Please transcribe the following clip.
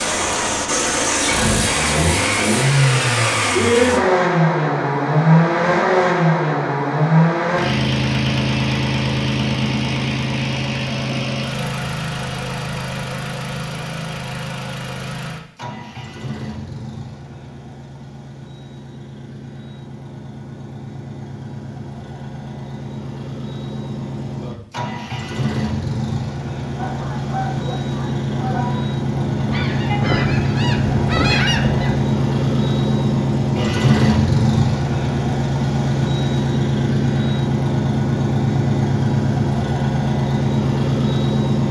(no speech)